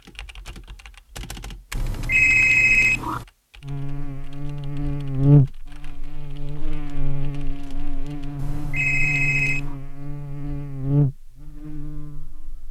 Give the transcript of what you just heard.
(no speech)